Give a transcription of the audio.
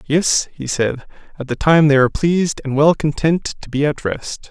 "Yes," he said, "at the time they are pleased and well content to be at rest."